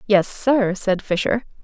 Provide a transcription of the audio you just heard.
"Yes, sir," said Fisher.